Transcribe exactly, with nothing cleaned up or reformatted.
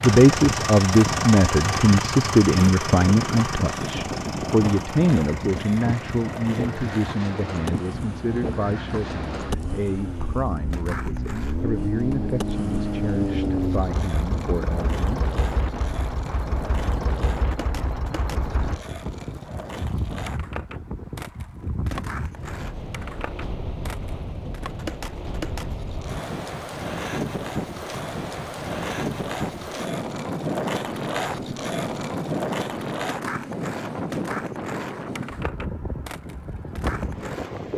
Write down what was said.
The basis of this method consisted in refinement of touch. For the attainment of which a natural, even position of the hand was considered by Chopin a prime requisite. A revering affection was cherished by him for Elvin.